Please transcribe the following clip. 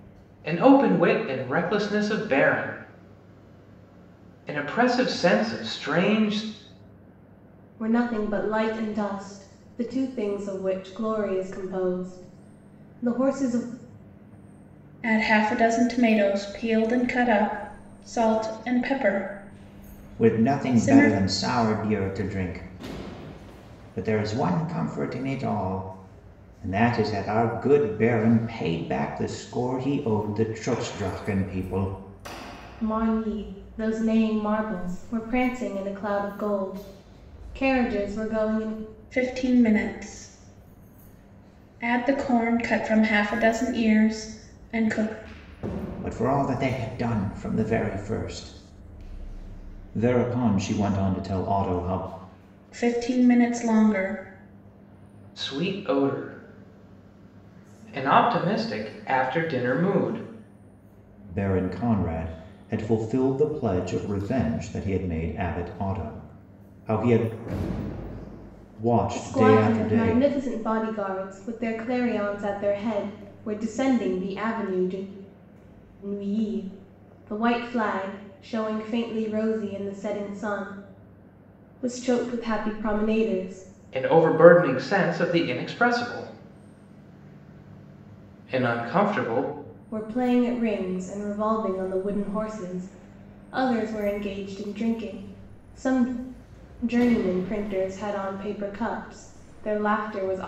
an open wit and recklessness of bearing, an oppressive sense of strange. We're nothing but light and dust, the two things of which glory is composed. The horses of... Add 6 tomatoes, peeled and cut up, salt and pepper. With nothing better than sour beer to drink. But there is one comfort in it all, and that is that our good Baron paid back the score he owed the Troostdrachen people. Marn, those neighing marbles, were prancing in a cloud of gold. Carriages were going in 15 minutes. Add the corn cut from 6 ears, and cook. But for all that they had done from the very first. Thereupon she went on to tell Otto how 15 minutes longer. Sweet odor. An optimistic after-dinner mood. Baron Conrad had fulfilled the pledge of revenge that he had made Abbot Otto. How he had watched day after day. Magnificent bodyguards, with their clarions at their head, were descending the Avenue de Neuilly, the white flag, showing faintly rosy in the setting sun, was choked with happy promenaders. An overburdening sense of the inexpressible. An uncomfortable. Were playing at rings and revolving on the wooden horses. Others were engaged in drinking. Some journeyman printers had on paper cups. Their laughter was